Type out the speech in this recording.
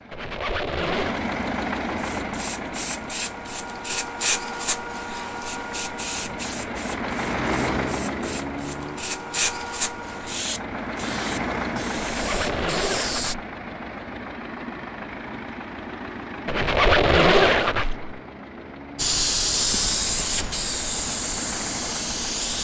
(no speech)